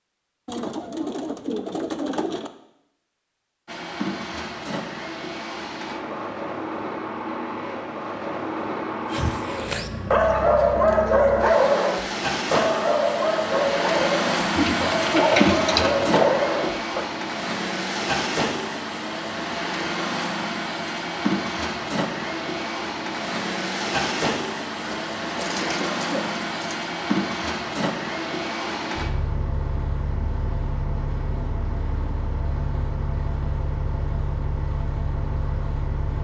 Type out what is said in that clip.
(no speech)